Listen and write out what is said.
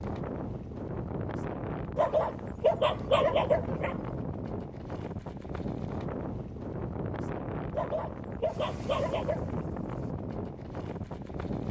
(no speech)